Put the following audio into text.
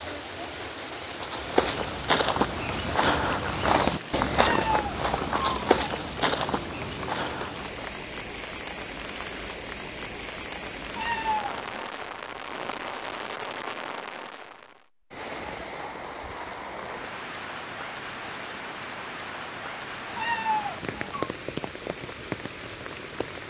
(no speech)